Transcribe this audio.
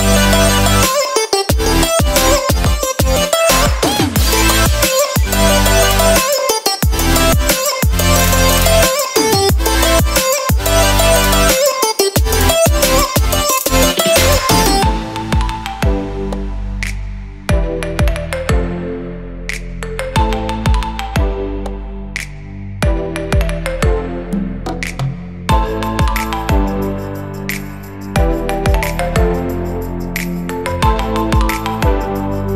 (no speech)